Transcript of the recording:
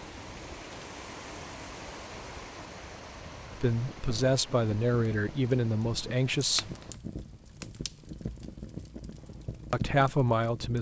been possessed by the narrator even in the most anxious. Walked half a mile to